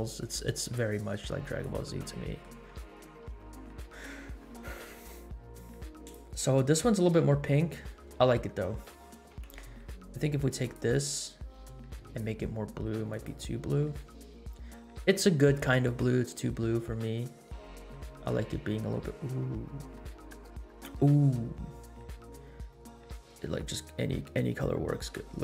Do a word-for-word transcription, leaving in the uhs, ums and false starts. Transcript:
It's it's very much like Dragon Ball Z to me. So this one's a little bit more pink. I like it though. I think if we take this and make it more blue, it might be too blue. It's a good kind of blue. It's too blue for me. I like it being a little bit ooh. Ooh. It like just any any color works good.